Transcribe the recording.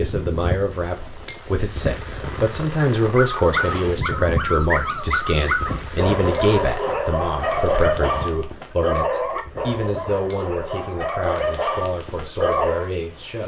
of the mire of rap with its set, but sometimes reverse course may be aristocratic to remark, to scan, and even to gape at the mob for preference through lorgnette, even as though one were taking the crowd in squalor for a sort of rare show.